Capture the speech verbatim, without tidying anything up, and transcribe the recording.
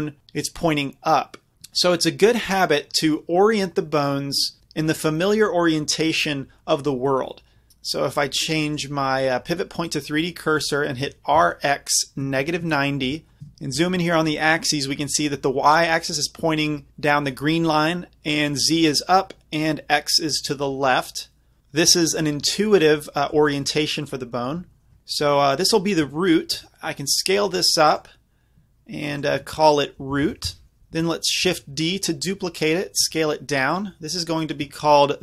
it's pointing up. So it's a good habit to orient the bones in the familiar orientation of the world. So if I change my uh, pivot point to three D cursor and hit R X negative ninety and zoom in here on the axes, we can see that the y-axis is pointing down the green line and Z is up and X is to the left. This is an intuitive uh, orientation for the bone. So uh, this will be the root. I can scale this up and uh, call it root. Then let's shift D to duplicate it, scale it down. This is going to be called